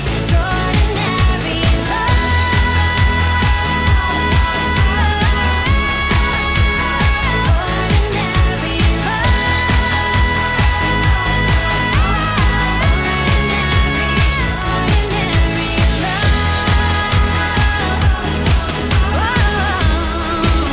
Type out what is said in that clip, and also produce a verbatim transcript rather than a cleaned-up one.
(no speech)